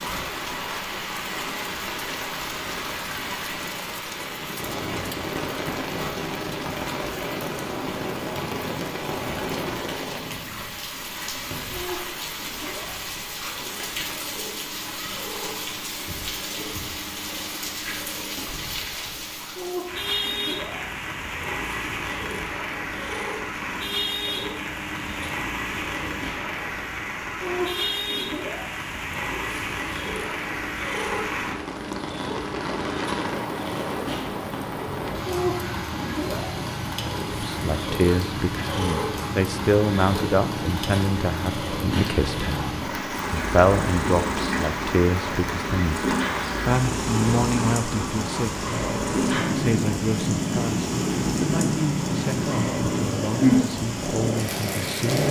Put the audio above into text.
Tears between. They still mounted up, intending to have me kissed her, and fell in drops like tears because they knew. In the morning I often feel sick. It says I grow some fast. It might be set off into a long to see always have a soon